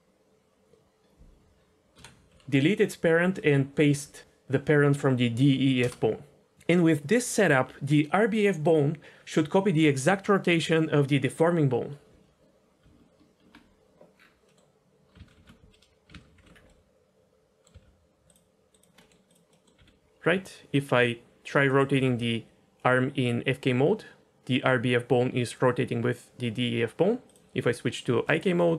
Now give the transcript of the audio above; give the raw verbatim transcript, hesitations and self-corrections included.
Delete its parent and paste the parent from the D E F bone. And with this setup, the R B F bone should copy the exact rotation of the deforming bone. Right? If I try rotating the arm in F K mode, the R B F bone is rotating with the D E F bone. If I switch to I K mode,